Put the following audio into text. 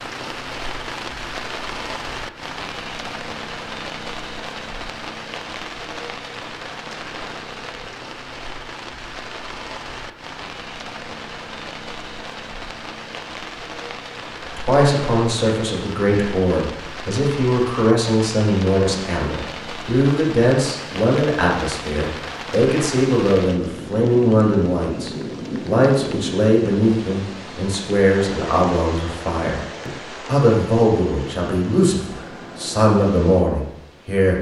Twice upon the surface of the great orb, as if he were caressing some enormous animal. Through the dense London atmosphere, they could see below them the flaming London lights, lights which lay beneath them in squares and oblongs of fire. Other Volgul shall be Lucifer, son of the morning. Here,